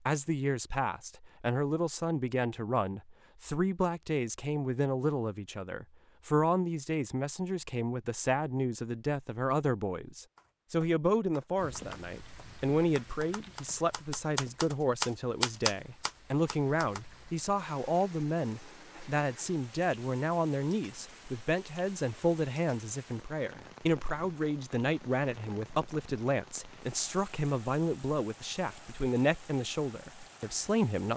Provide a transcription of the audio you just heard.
As the years passed, and her little son began to run, 3 black days came within a little of each other, for on these days messengers came with the sad news of the death of her other boys. So he abode in the forest that night, and when he had prayed, he slept beside his good horse until it was day. And looking round, he saw how all the men that had seemed dead were now on their knees, with bent heads and folded hands as if in prayer. In a proud rage the knight ran at him with uplifted lance, and struck him a violent blow with the shaft between the neck and the shoulder, and slain him not